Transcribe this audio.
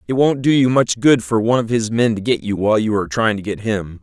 It won't do you much good for one of his men to get you while you are trying to get him.